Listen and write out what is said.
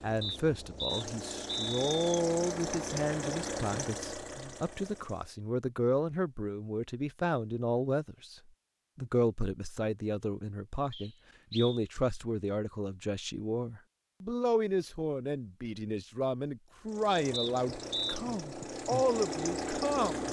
And first of all, he strolled with his hands in his pockets up to the crossing where the girl and her broom were to be found in all weathers. The girl put it beside the other in her pocket, the only trustworthy article of dress she wore. Blowing his horn and beating his drum and crying aloud, "Come, all of you, come!"